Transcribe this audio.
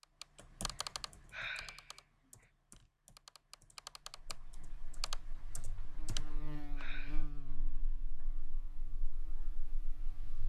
(no speech)